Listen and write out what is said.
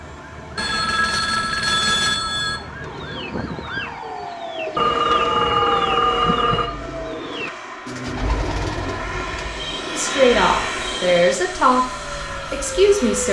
Straight off. There's a top. Excuse me, sir.